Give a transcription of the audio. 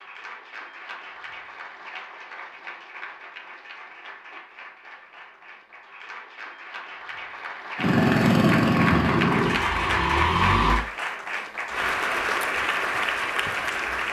(no speech)